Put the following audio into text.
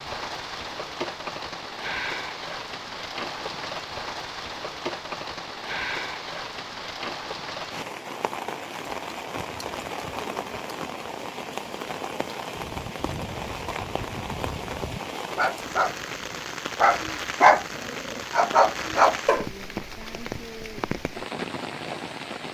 (no speech)